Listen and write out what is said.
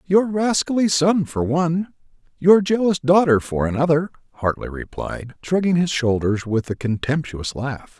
"Your rascally son, for one. Your jealous daughter, for another," Hartley replied, shrugging his shoulders with a contemptuous laugh.